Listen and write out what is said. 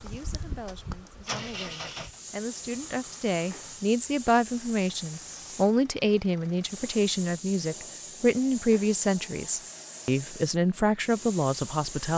The use of embellishments is on the wing, and the student of today needs the above information only to aid him in the interpretation of music written in previous centuries. Is an infraction of the laws of hospitality.